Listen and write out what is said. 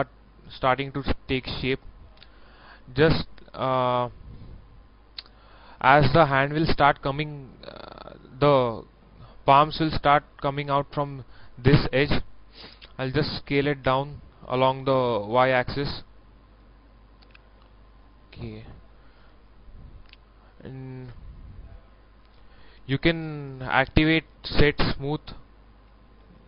starting to take shape. Just as the hand will start coming, the palms will start coming out from this edge. I'll just scale it down along the y-axis. Okay, and you can activate set smooth